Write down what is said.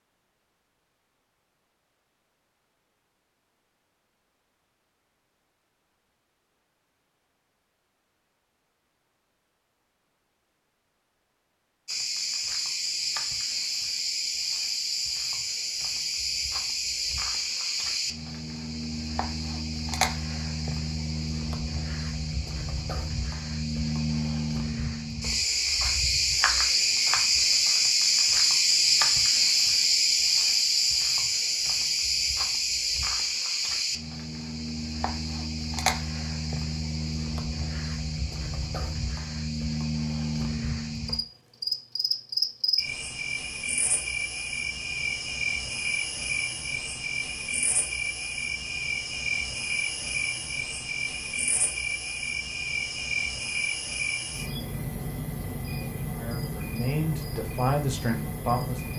Defy the strength of thoughtless